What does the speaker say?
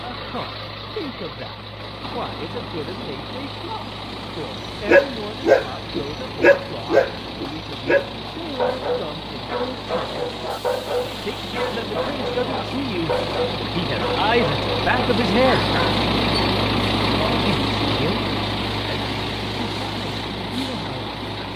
Think of that. Why, it's as good as Mayday Schloss. For everyone goes to Fort Schloss, we can get something good. Take care that the prince doesn't see you. He has eyes at the back of his head. Did you see him?